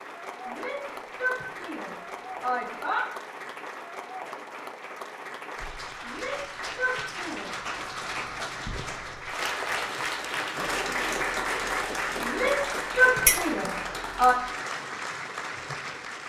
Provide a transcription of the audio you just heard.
Harika. Harika.